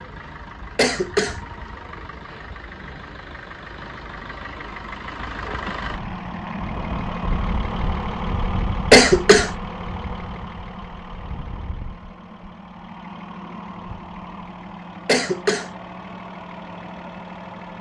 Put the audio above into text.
(no speech)